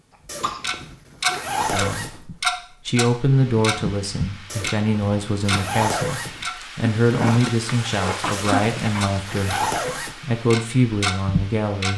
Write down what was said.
She opened the door to listen, if any noise was in the castle, and heard only distant shouts of riot and laughter, echoed feebly along the gallery.